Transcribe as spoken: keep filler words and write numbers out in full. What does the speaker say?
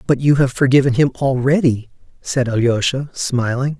"But you have forgiven him already," said Alyosha, smiling.